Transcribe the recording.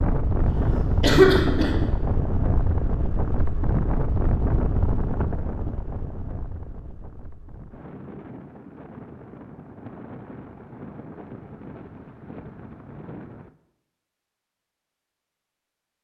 (no speech)